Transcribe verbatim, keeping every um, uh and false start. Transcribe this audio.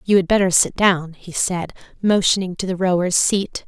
"You had better sit down," he said, motioning to the rower's seat.